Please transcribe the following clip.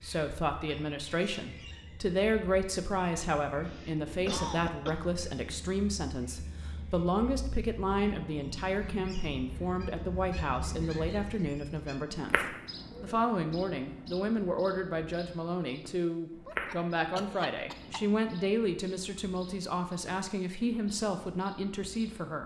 So thought the administration. To their great surprise, however, in the face of that reckless and extreme sentence, the longest picket line of the entire campaign formed at the White House in the late afternoon of November 10th. The following morning, the women were ordered by Judge Maloney to come back on Friday. She went daily to Mr. Tumulty's office asking if he himself would not intercede for her.